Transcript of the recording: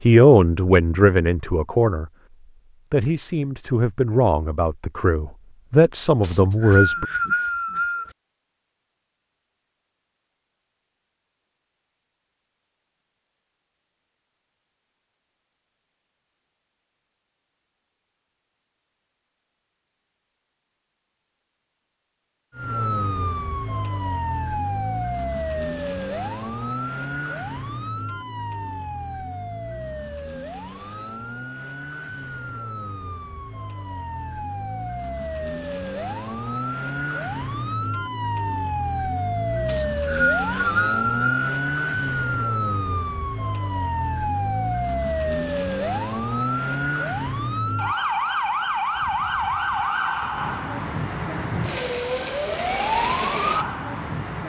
He owned, when driven into a corner, that he seemed to have been wrong about the crew, that some of them were as...